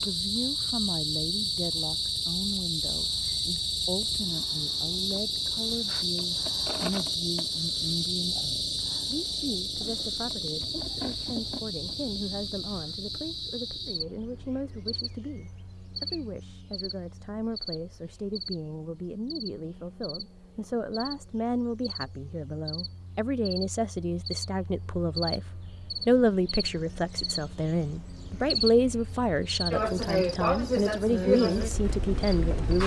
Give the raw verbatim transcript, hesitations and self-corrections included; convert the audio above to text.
The view from my Lady Deadlock's own window is alternately a lead-colored view and a view in Indian ink. These shoes possess the property of instantly transporting him who has them on to the place or the period in which he most wishes to be. Every wish, as regards time or place or state of being, will be immediately fulfilled, and so at last man will be happy here below. Everyday necessity is the stagnant pool of life. No lovely picture reflects itself therein. The bright blaze of a fire shot up from time to time, and its ruddy gleams seemed to contend with the blue